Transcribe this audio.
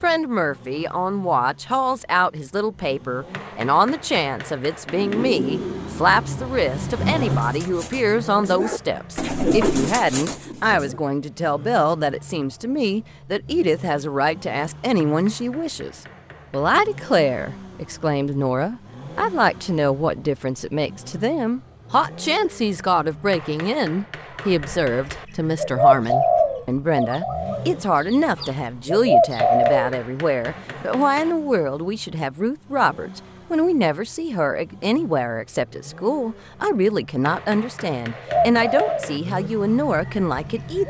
Friend Murphy, on watch, hauls out his little paper, and on the chance of its being me, slaps the wrist of anybody who appears on those steps. If you hadn't, I was going to tell Belle that it seems to me that Edith has a right to ask anyone she wishes." "Well, I declare," exclaimed Nora. "I'd like to know what difference it makes to them." "Hot chance he's got of breaking in," he observed to Mr. Harmon and Brenda. "It's hard enough to have Julia tagging about everywhere, but why in the world we should have Ruth Roberts when we never see her anywhere except at school, I really cannot understand, and I don't see how you and Nora can like it either."